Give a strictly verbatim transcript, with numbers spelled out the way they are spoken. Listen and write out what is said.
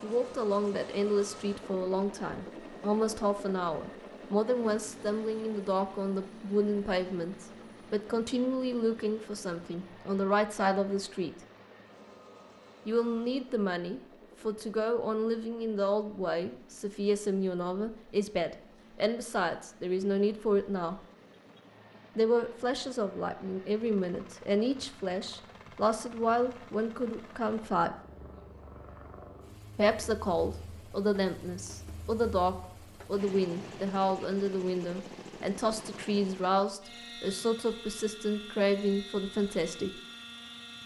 He walked along that endless street for a long time, almost half an hour, more than once stumbling in the dark on the wooden pavement, but continually looking for something on the right side of the street. You will need the money, for to go on living in the old way, Sofia Semyonova, is bad, and besides, there is no need for it now. There were flashes of lightning every minute, and each flash lasted while one could count five. Perhaps the cold, or the dampness, or the dark, or the wind that howled under the window and tossed the trees roused a sort of persistent craving for the fantastic.